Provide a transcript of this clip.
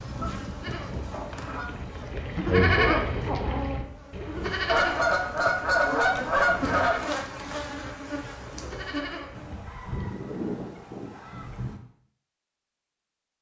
(no speech)